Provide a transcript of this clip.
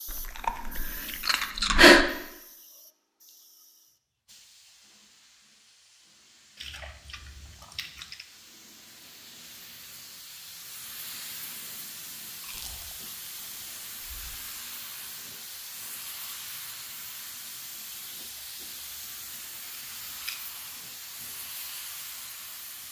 (no speech)